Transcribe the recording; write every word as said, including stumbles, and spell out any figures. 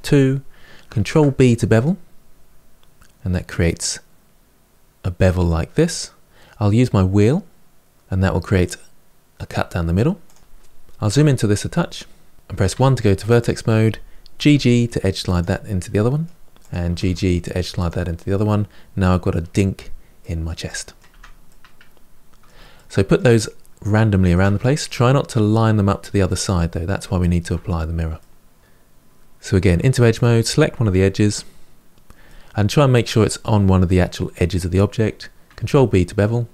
two, Control B to bevel, and that creates a bevel like this. I'll use my wheel, and that will create a cut down the middle. I'll zoom into this a touch, and press one to go to vertex mode, G G to edge slide that into the other one, and G G to edge slide that into the other one. Now I've got a dink in my chest. So put those randomly around the place. Try not to line them up to the other side though, that's why we need to apply the mirror. So again, into edge mode, select one of the edges, and try and make sure it's on one of the actual edges of the object. Control B to bevel,